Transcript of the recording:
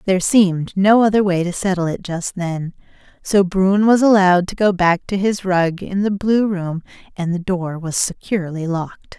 There seemed no other way to settle it just then, so Bruin was allowed to go back to his rug in the blue room, and the door was securely locked.